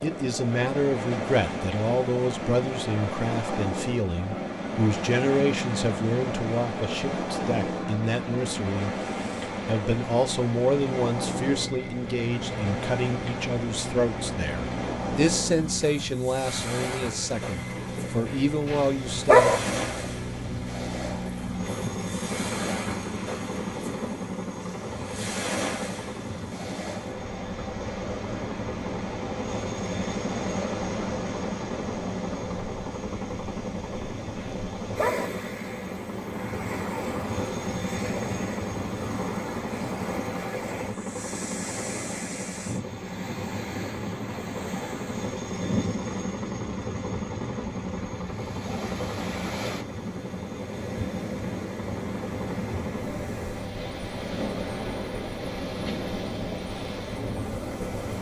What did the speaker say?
It is a matter of regret that all those brothers in craft and feeling, whose generations have learned to walk a ship's deck in that nursery, have been also more than once fiercely engaged in cutting each other's throats there. This sensation lasts only a second, for even while you stand